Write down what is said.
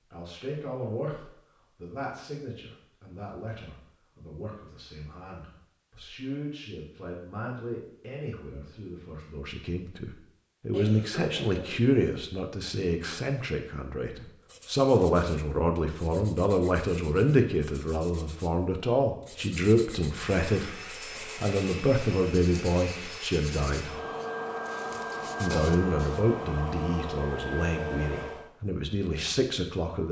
I'll stake all I'm worth that that signature and that letter are the work of the same hand, pursued, she had fled madly anywhere through the first door she came to. It was an exceptionally curious, not to say eccentric, handwriting. Some of the letters were oddly formed, other letters were indicated rather than formed at all. She drooped and fretted, and on the birth of her baby boy, she had died. Down and about Dundee till I was leg weary, and it was nearly 6 o'clock of